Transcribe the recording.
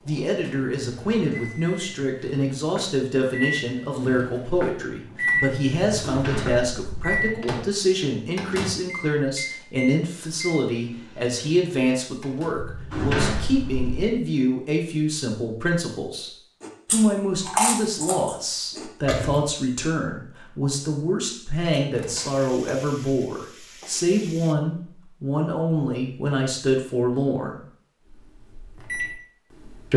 The editor is acquainted with no strict and exhaustive definition of lyrical poetry, but he has found the task of practical decision increase in clearness and in facility as he advanced with the work, whilst keeping in view a few simple principles. To my most grievous loss, that thought's return was the worst pang that sorrow ever bore, save one only, when I stood forlorn.